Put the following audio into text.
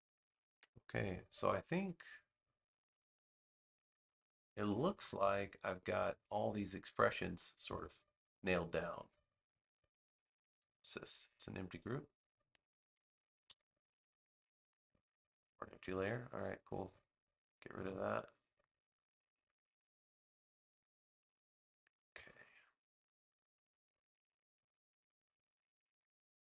Okay, so I think it looks like I've got all these expressions sort of nailed down. What's this? It's an empty group. Or an empty layer. All right, cool. Get rid of that. Okay.